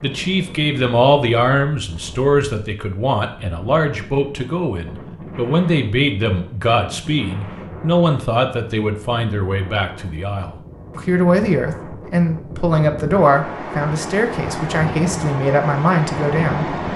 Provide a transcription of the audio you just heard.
The chief gave them all the arms and stores that they could want and a large boat to go in, but when they bade them Godspeed, no one thought that they would find their way back to the isle. Cleared away the earth, and pulling up the door, found a staircase which I hastily made up my mind to go down.